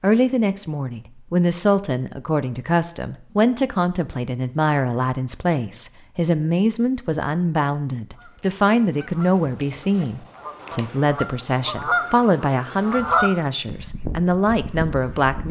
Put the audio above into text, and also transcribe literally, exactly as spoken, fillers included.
Early the next morning, when the sultan, according to custom, went to contemplate and admire Aladdin's place, his amazement was unbounded to find that it could nowhere be seen. Led the procession, followed by a hundred state ushers and the like number of black